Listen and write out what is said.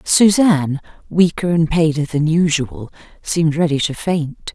Suzanne, weaker and paler than usual, seemed ready to faint.